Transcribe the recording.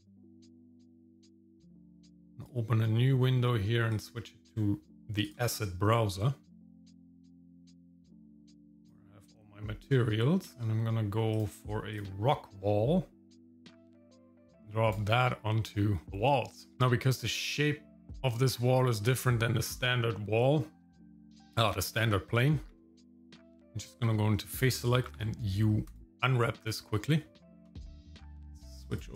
Open a new window here and switch it to the asset browser. Where I have all my materials, and I'm gonna go for a rock wall. Drop that onto the walls. Now, because the shape of this wall is different than the standard wall, the standard plane, I'm just gonna go into face select and you unwrap this quickly. Switch